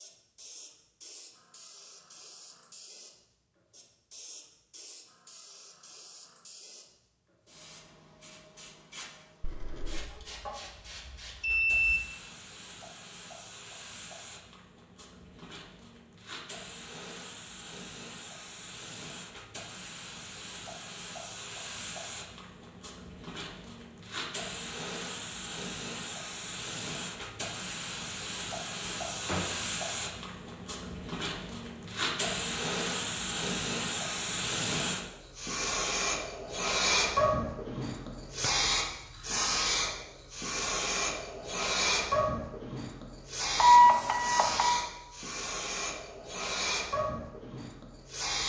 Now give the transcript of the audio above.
(no speech)